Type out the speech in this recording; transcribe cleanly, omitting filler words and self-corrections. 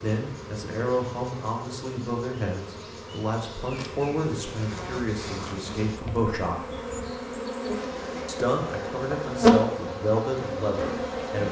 Then, as an arrow hummed ominously above their heads, the lads plunged forward and swam furiously to escape from bowshot. Stunned, I covered it myself with velvet and leather, and